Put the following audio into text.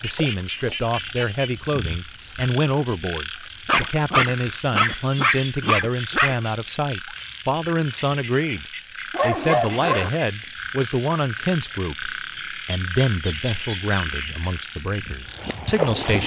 The seamen stripped off their heavy clothing and went overboard. The captain and his son plunged in together and swam out of sight. Father and son agreed. They said the light ahead was the one on Kent's group, and then the vessel grounded amongst the breakers. Signal station